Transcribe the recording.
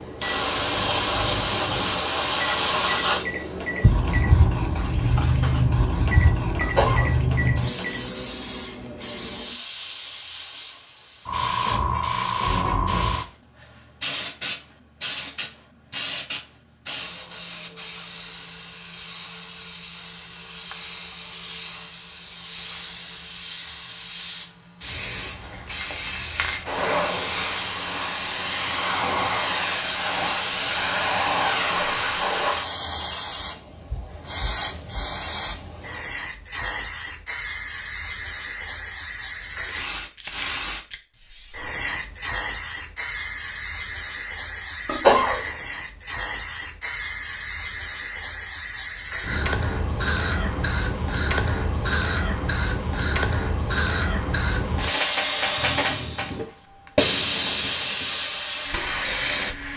(no speech)